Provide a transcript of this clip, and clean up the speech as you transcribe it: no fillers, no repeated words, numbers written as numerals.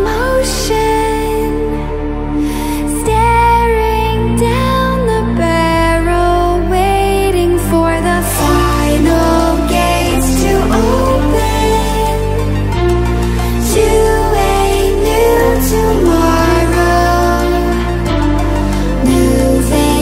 (no speech)